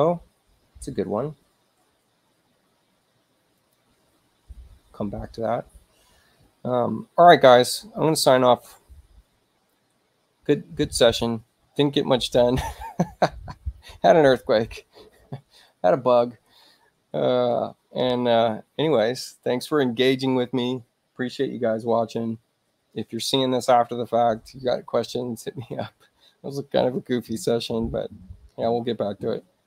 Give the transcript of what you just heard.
Oh, it's a good one. Come back to that. All right, guys, I'm going to sign off. Good session. Didn't get much done. Had an earthquake. Had a bug. Anyways, thanks for engaging with me. Appreciate you guys watching. If you're seeing this after the fact, you got questions, hit me up. It was kind of a goofy session, but yeah, we'll get back to it.